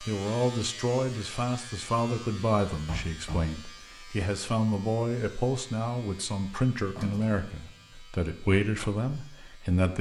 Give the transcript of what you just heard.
They were all destroyed as fast as Father could buy them, she explained. He has found the boy a post now with some printer in America, that it waited for them, and that